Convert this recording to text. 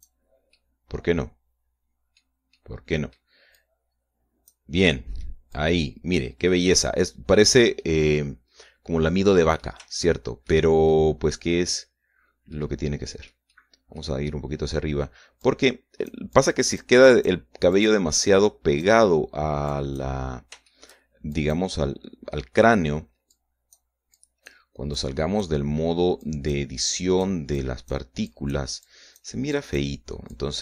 ¿Por qué no? ¿Por qué no? Bien, ahí, mire, qué belleza. Parece como lamido de vaca, ¿cierto? Pero, pues, ¿qué es lo que tiene que ser? Vamos a ir un poquito hacia arriba. Porque pasa que si queda el cabello demasiado pegado a la, digamos, al cráneo, cuando salgamos del modo de edición de las partículas, se mira feíto. Entonces